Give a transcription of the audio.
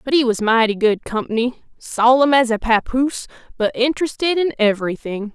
But he was mighty good company, solemn as a papoose, but interested in everything.